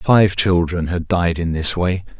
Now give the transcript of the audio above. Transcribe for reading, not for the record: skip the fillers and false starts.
5 children had died in this way,